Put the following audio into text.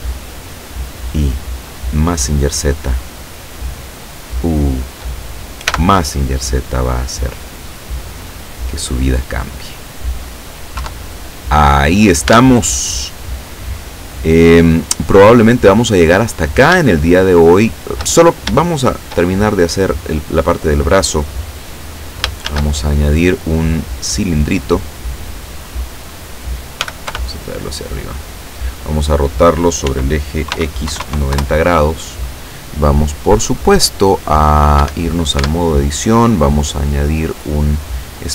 I, Mazinger Z. Mazinger Z va a hacer que su vida cambie. Ahí estamos. Probablemente vamos a llegar hasta acá en el día de hoy. Solo vamos a terminar de hacer la parte del brazo. Vamos a añadir un cilindrito. Vamos a traerlo hacia arriba. Vamos a rotarlo sobre el eje X 90 grados. Vamos por supuesto a irnos al modo de edición. Vamos a añadir un